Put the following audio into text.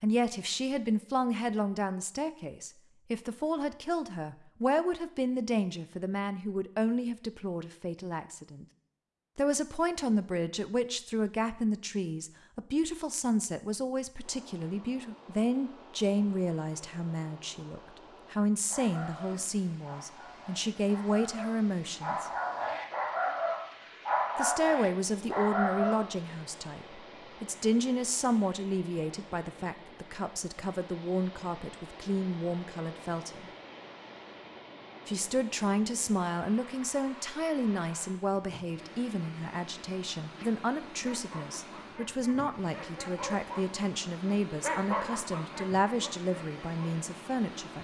And yet if she had been flung headlong down the staircase, if the fall had killed her, where would have been the danger for the man who would only have deplored a fatal accident? There was a point on the bridge at which, through a gap in the trees, a beautiful sunset was always particularly beautiful. Then Jane realized how mad she looked, how insane the whole scene was, and she gave way to her emotions. The stairway was of the ordinary lodging-house type, its dinginess somewhat alleviated by the fact that the cups had covered the worn carpet with clean, warm-coloured felting. She stood trying to smile and looking so entirely nice and well-behaved even in her agitation, with an unobtrusiveness which was not likely to attract the attention of neighbours unaccustomed to lavish delivery by means of furniture.